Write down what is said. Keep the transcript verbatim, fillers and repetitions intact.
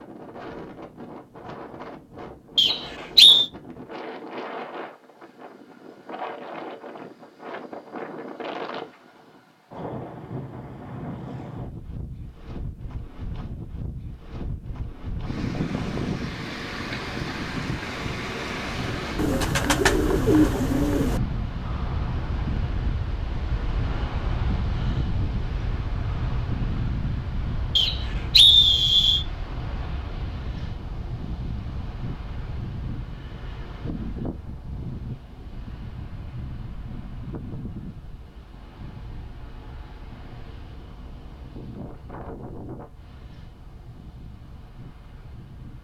(no speech)